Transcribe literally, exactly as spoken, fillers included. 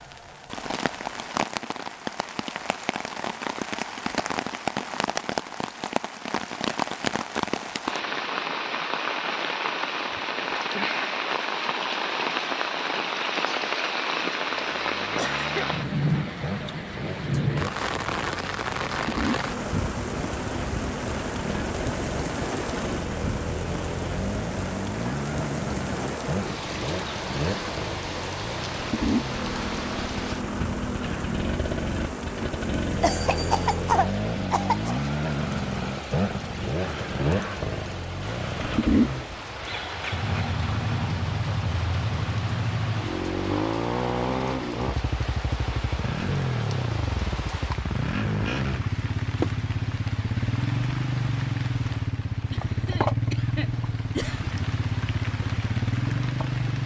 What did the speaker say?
(no speech)